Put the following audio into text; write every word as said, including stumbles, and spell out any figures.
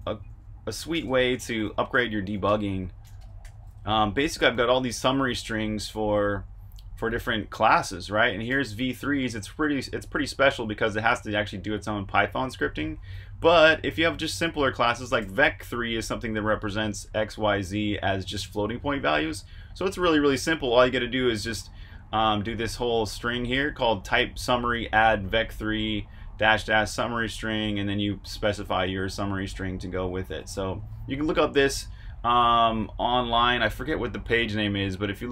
a, a sweet way to upgrade your debugging. Um, basically, I've got all these summary strings for for different classes, right? And here's V threes. It's pretty it's pretty special because it has to actually do its own Python scripting. But if you have just simpler classes, like vec three is something that represents X, Y, Z as just floating point values. So it's really, really simple. All you got to do is just um, do this whole string here called type summary add vec three dash dash summary string, and then you specify your summary string to go with it. So you can look up this um, online. I forget what the page name is, but if you